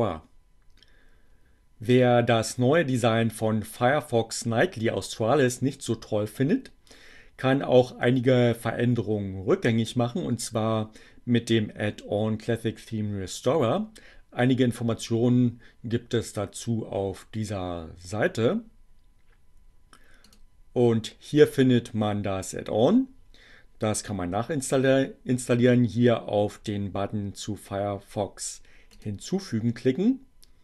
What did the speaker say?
Wer das neue Design von Firefox Nightly Australis nicht so toll findet, kann auch einige Veränderungen rückgängig machen, und zwar mit dem Add-on Classic Theme Restorer. Einige Informationen gibt es dazu auf dieser Seite. Und hier findet man das Add-on. Das kann man nachinstallieren. Hier auf den Button zu Firefox hinzufügen klicken.